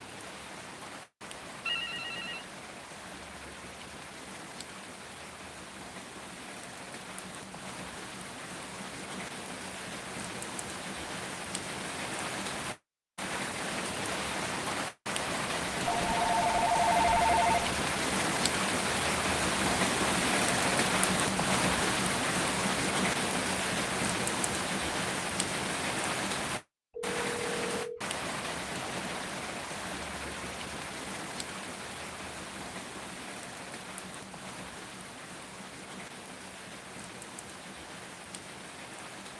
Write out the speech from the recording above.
(no speech)